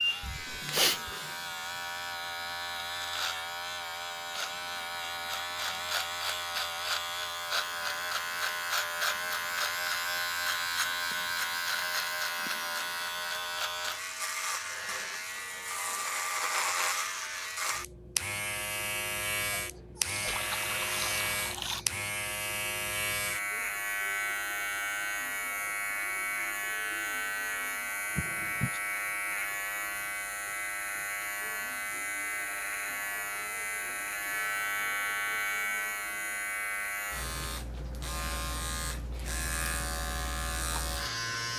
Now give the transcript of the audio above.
(no speech)